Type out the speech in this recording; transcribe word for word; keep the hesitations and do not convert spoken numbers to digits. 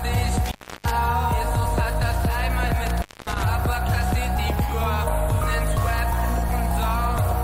(no speech)